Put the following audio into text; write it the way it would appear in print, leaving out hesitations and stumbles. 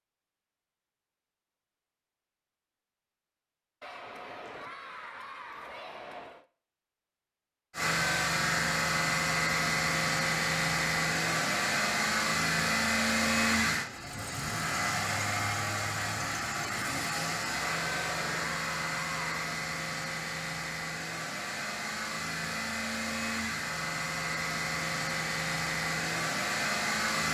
(no speech)